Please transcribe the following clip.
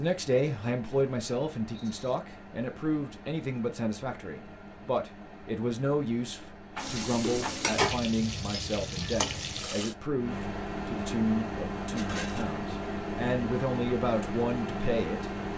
The next day, I employed myself in taking stock, and it proved anything but satisfactory. But it was no use to grumble at finding myself in debt, as it proved to the tune of £200, and with only about one to pay it.